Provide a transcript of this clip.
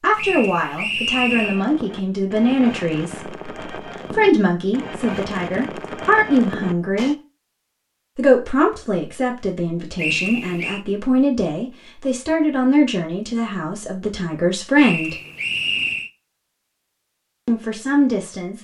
After a while, the tiger and the monkey came to the banana trees. "Friend monkey," said the tiger, "aren't you hungry?" The goat promptly accepted the invitation, and at the appointed day, they started on their journey to the house of the tiger's friend. For some distance,